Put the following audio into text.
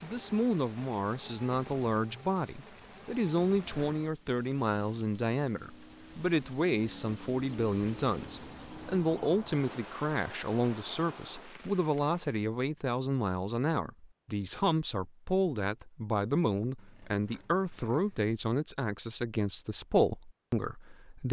This moon of Mars is not a large body. It is only 20 or 30 miles in diameter, but it weighs some 40 billion tons, and will ultimately crash along the surface with a velocity of 8,000 miles an hour. These humps are pulled at by the moon, and the Earth rotates on its axis against this pull.